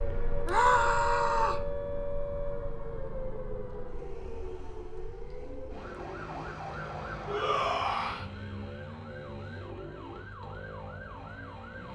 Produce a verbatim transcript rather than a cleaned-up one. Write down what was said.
(no speech)